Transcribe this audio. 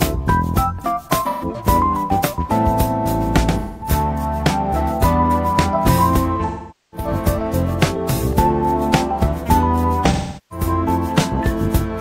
(no speech)